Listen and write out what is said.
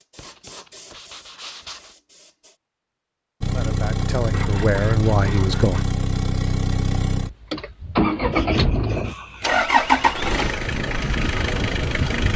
Letter back telling her where and why he was going.